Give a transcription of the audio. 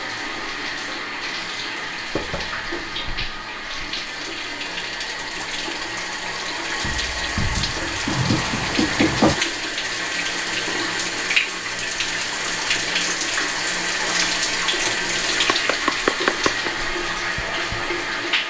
(no speech)